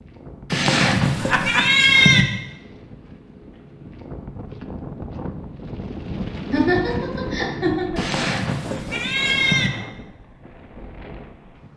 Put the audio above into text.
(no speech)